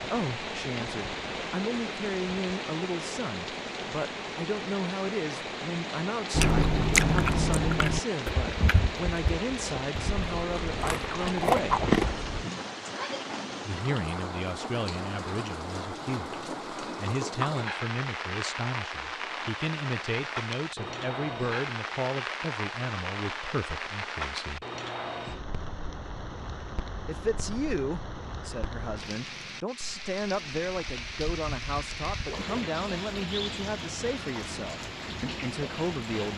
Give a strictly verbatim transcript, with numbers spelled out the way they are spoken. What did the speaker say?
Oh, she answered, I'm only carrying in a little sun, but I don't know how it is. When I'm outside, I have the sun in my sieve, but when I get inside, somehow or other, I've thrown it away. The hearing of the Australian Aboriginal is acute, and his talent for mimicry is astonishing. He can imitate the notes of every bird and the call of every animal with perfect accuracy. If it's you, said her husband, don't stand up there like a goat on a housetop, but come down and let me hear what you have to say for yourself. And took hold of the old